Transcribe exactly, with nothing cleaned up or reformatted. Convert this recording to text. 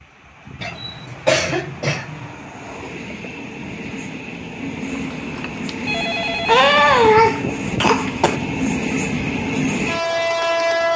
(no speech)